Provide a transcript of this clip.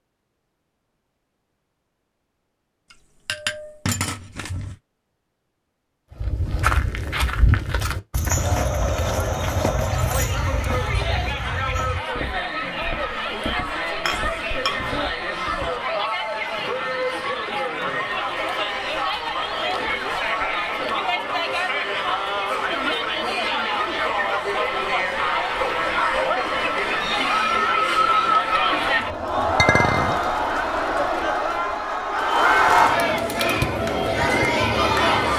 (no speech)